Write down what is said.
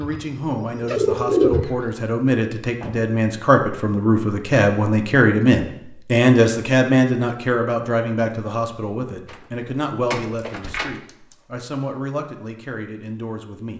Reaching home, I noticed the hospital porters had omitted to take the dead man's carpet from the roof of the cab when they carried him in. And as the cabman did not care about driving back to the hospital with it, and it could not well be left in the street, I somewhat reluctantly carried it indoors with me.